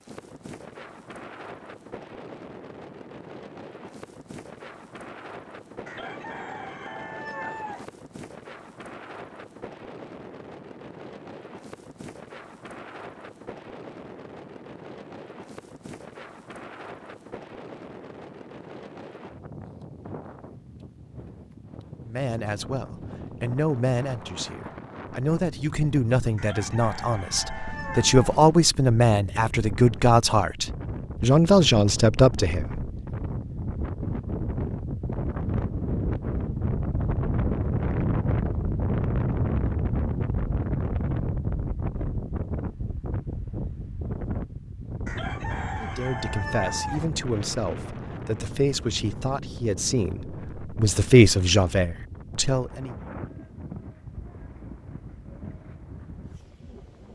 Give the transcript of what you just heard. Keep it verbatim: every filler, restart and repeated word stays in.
Man as well, and no man enters here. I know that you can do nothing that is not honest, that you have always been a man after the good God's heart. Jean Valjean stepped up to him. He dared to confess, even to himself, that the face which he thought he had seen was the face of Javert. Tell anyone.